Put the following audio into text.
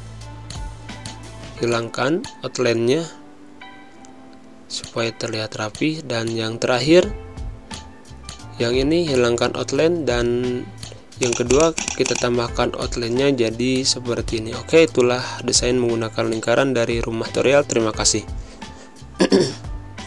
hilangkan outline-nya supaya terlihat rapi. Dan yang terakhir, yang ini hilangkan outline, dan yang kedua kita tambahkan outline-nya jadi seperti ini. Oke, itulah desain menggunakan lingkaran dari Rumah Tutorial. Terima kasih.